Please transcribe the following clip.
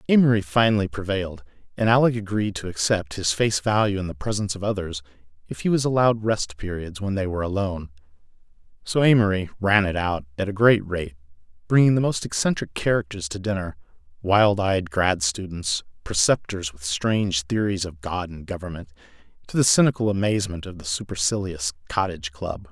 Amory finally prevailed, and Alec agreed to accept his face value in the presence of others if he was allowed rest periods when they were alone. So Amory ran it out at a great rate, bringing the most eccentric characters to dinner, wild-eyed grad students, preceptors with strange theories of God and government, to the cynical amazement of the supercilious cottage club.